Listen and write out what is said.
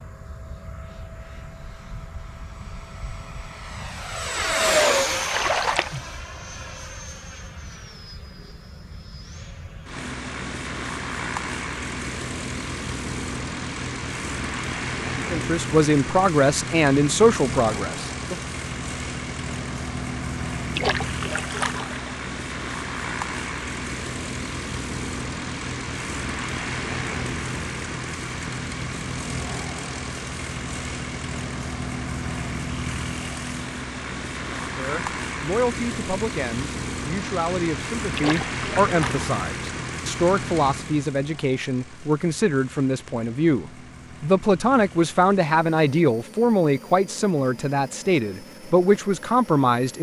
Interest was in progress and in social progress. Loyalty to public ends, mutuality of sympathy are emphasized. Historic philosophies of education were considered from this point of view. The Platonic was found to have an ideal formally quite similar to that stated, but which was compromised